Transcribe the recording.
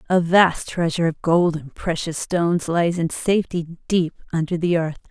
A vast treasure of gold and precious stones lies in safety deep under the earth.